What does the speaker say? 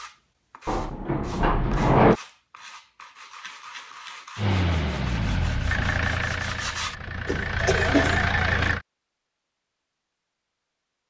(no speech)